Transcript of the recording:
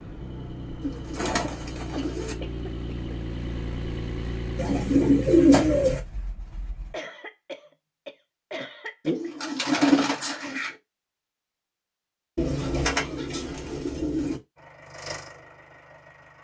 (no speech)